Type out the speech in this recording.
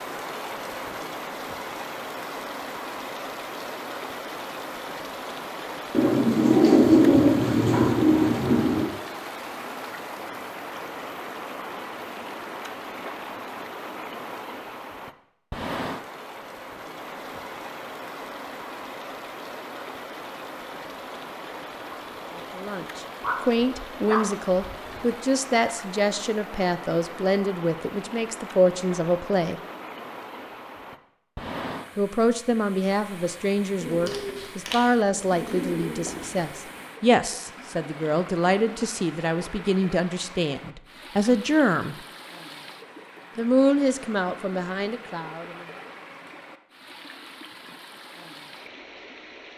Quaint, whimsical, with just that suggestion of pathos blended with it which makes the fortunes of a play. To approach them on behalf of a stranger's work is far less likely to lead to success. Yes, said the girl, delighted to see that I was beginning to understand. As a germ. The moon has come out from behind a cloud.